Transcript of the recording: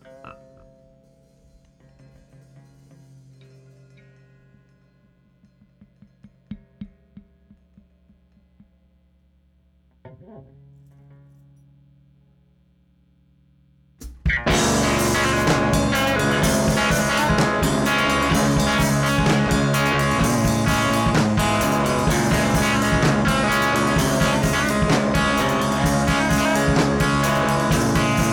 (no speech)